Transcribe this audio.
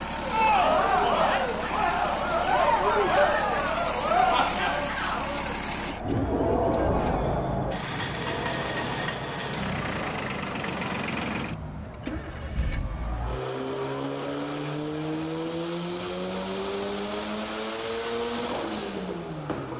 (no speech)